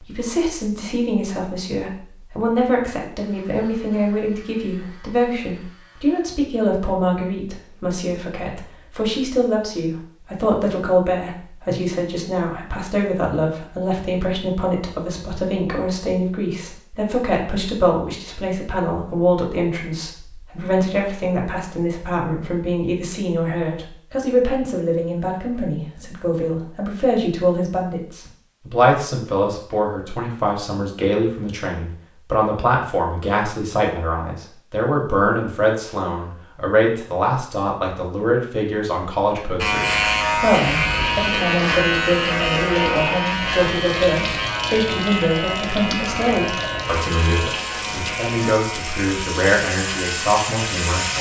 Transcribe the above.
You persist in deceiving yourself, monsieur, and will never accept of me the only thing I am willing to give you—devotion. Do not speak ill of poor Marguerite, Monsieur Fouquet, for she still loves you. I thought little Colbert, as you said just now, had passed over that love, and left the impression upon it of a spot of ink or a stain of grease." Then Fouquet pushed a bolt which displaced a panel and walled up the entrance, and prevented everything that passed in this apartment from being either seen or heard. "Because he repents of living in bad company," said Gourville, "and prefers you to all his bandits." The blithesome Phyllis bore her 25 summers gaily from the train, but on the platform a ghastly sight met her eyes. There were Byrne and Fred Sloane, arrayed to the last dot like the lurid figures on college posters. Well then, every time anybody's broken down a wheel or hung, jolted or hurt, those two windows open a point of the story. Parsimonieuses, which only goes to prove the rare energy of sophomore humor